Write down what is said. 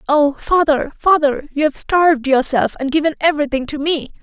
Oh, Father, Father, you have starved yourself and given everything to me.